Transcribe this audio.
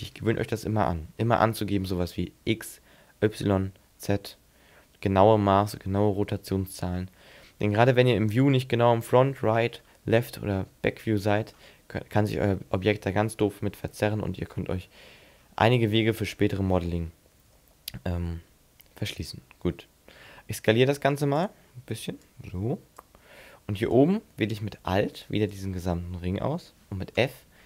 wichtig, gewöhnt euch das immer an. Immer anzugeben, sowas wie X, Y, Z, genaue Maße, genaue Rotationszahlen. Denn gerade wenn ihr im View nicht genau im Front, Right, Left oder Back View seid, kann sich euer Objekt da ganz doof mit verzerren und ihr könnt euch einige Wege für spätere Modeling verschließen. Gut. Ich skaliere das Ganze mal ein bisschen. So. Und hier oben wähle ich mit Alt wieder diesen gesamten Ring aus und mit F